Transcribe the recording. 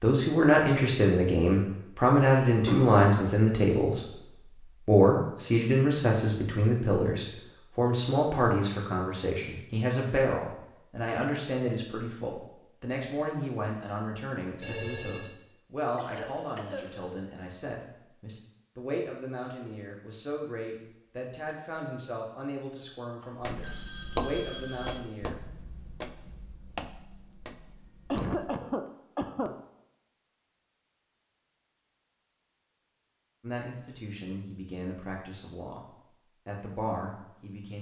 Those who were not interested in the game promenaded in 2 lines within the tables, or, seated in recesses between the pillars, formed small parties for conversation. "He has a barrel, and I understand it is pretty full." The next morning he went, and on returning, said to his host, "Well, I called on Mr. Tilden, and I said, the weight of the mountaineer was so great that Tad found himself unable to squirm from under. The weight of the mountaineer... From that institution he began the practice of law. At the bar he became